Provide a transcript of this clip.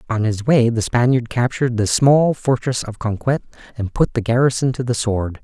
On his way, the Spaniard captured the small fortress of Conquet and put the garrison to the sword.